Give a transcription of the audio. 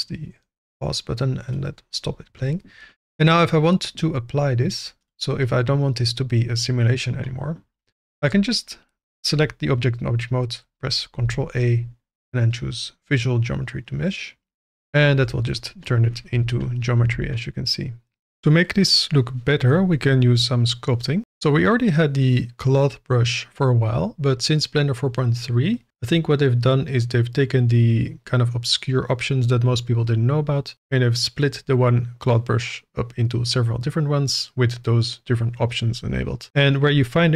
the pause button and let stop it playing. And now if I want to apply this, so if I don't want this to be a simulation anymore, I can just select the object in object mode, press Ctrl A, and then choose Visual Geometry to Mesh. And that will just turn it into geometry, as you can see. To make this look better, we can use some sculpting. So we already had the cloth brush for a while, but since Blender 4.3, I think what they've done is they've taken the kind of obscure options that most people didn't know about, and they've split the one cloth brush up into several different ones with those different options enabled. And where you find